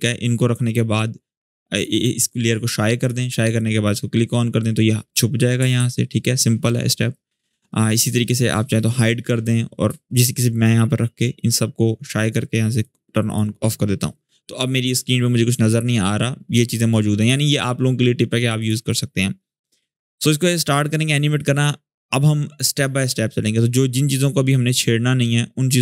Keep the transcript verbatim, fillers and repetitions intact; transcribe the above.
है, इनको रखने के बाद इस लेयर को शाये कर दें, शाये करने के बाद इसको क्लिक ऑन कर दें तो यह छुप जाएगा यहाँ से, ठीक है, सिंपल है स्टेप। आ, इसी तरीके से आप चाहे तो हाइड कर दें और जिस किसी मैं यहाँ पर रख के इन सबको शाये करके यहाँ से टर्न ऑन ऑफ कर देता हूँ। तो अब मेरी स्क्रीन पे मुझे कुछ नज़र नहीं आ रहा, ये चीज़ें मौजूद हैं, यानी ये आप लोगों के लिए टिप है कि आप यूज़ कर सकते हैं। सो इसको स्टार्ट करेंगे एनिमेट करना। अब हम स्टेप बाय स्टेप चलेंगे, तो जो जिन चीज़ों को अभी हमने छेड़ना नहीं है उन